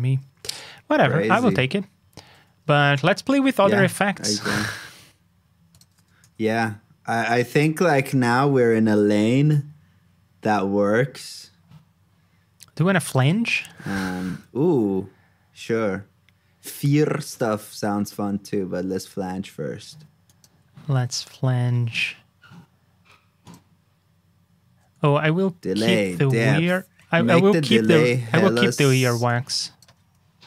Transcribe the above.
me. Whatever, crazy. I will take it. But let's play with other effects. Yeah, I think like now we're in a lane that works. Do you want a flinch? Ooh, sure. Fear stuff sounds fun too, but let's flange first. Let's flange. Oh, I will keep the weird. I will keep the earwax.